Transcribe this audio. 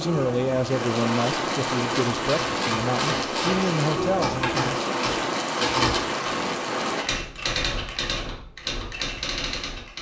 Early, as everyone must, if he get his breakfast in the mountain, even in the hotel sometimes.